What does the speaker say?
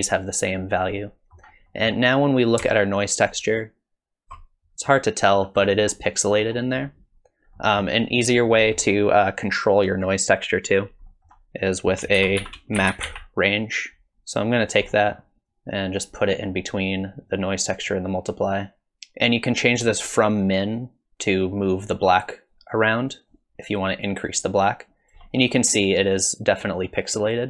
have the same value. And now when we look at our noise texture, it's hard to tell, but it is pixelated in there. An easier way to control your noise texture too is with a map range. So I'm going to take that and just put it in between the noise texture and the multiply. And you can change this from min to move the black around if you want to increase the black. And you can see it is definitely pixelated.